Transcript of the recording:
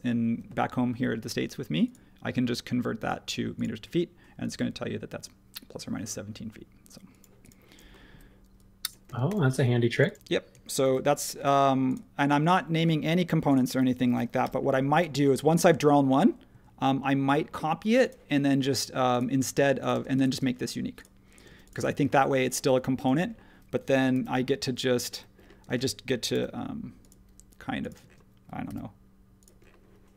back home here at the States with me, I can just convert that to meters to feet, and it's going to tell you that that's plus or minus 17 feet. So. Oh, that's a handy trick. Yep. So that's, and I'm not naming any components or anything like that, but what I might do is once I've drawn one, I might copy it and then just just make this unique. Because I think that way it's still a component, but then I get to kind of, I don't know,